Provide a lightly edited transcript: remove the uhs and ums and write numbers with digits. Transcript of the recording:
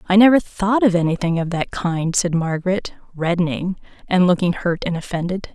"I never thought of anything of that kind," said Margaret, reddening and looking hurt and offended.